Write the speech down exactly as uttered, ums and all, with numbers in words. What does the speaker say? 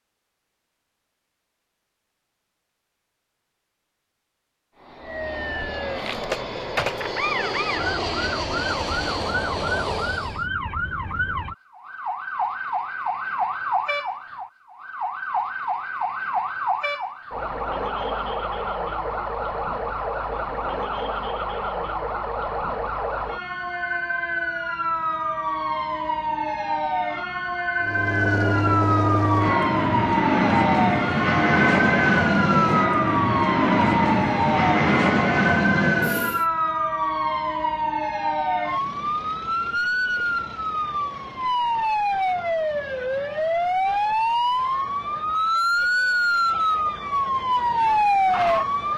(no speech)